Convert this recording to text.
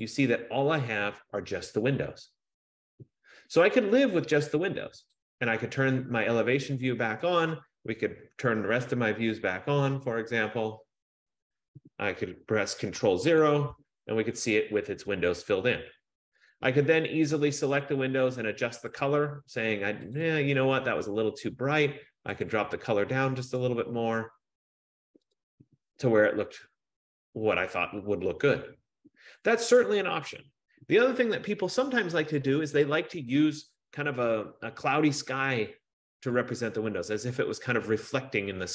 you see that all I have are just the windows. So I could live with just the windows, and I could turn my elevation view back on. We could turn the rest of my views back on, for example. I could press Control 0, and we could see it with its windows filled in. I could then easily select the windows and adjust the color, saying, you know what, that was a little too bright. I could drop the color down just a little bit more to where it looked what I thought would look good. That's certainly an option. The other thing that people sometimes like to do is they like to use kind of a cloudy sky to represent the windows, as if it was kind of reflecting in the